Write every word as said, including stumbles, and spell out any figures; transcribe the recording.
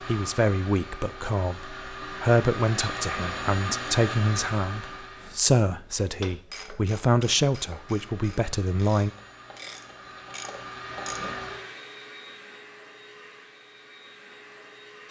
He was very weak but calm. Herbert went up to him, and, taking his hand, "Sir," said he, "we have found a shelter which will be better than lying